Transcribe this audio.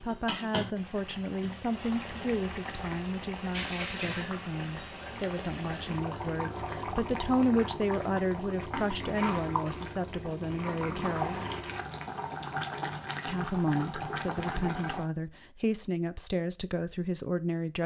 Papa has, unfortunately, something to do with his time which is not altogether his own." There was not much in these words, but the tone in which they were uttered would have crushed anyone more susceptible than Amelia Carroll. "Half a moment," said the repentant father, hastening upstairs to go through his ordinary dressing.